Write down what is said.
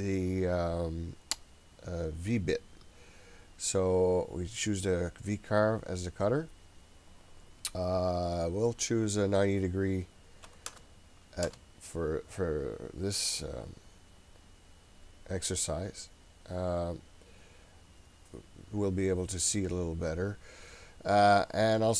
the V-bit. So we choose the V-carve as the cutter. We'll choose a 90 degree for this exercise. We'll be able to see it a little better. And I'll